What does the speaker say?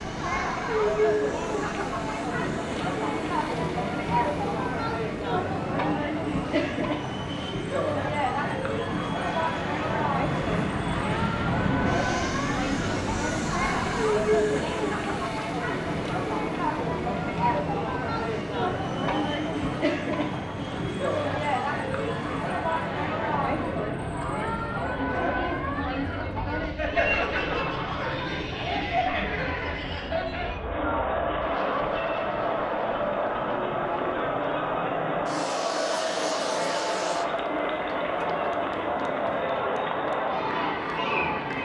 (no speech)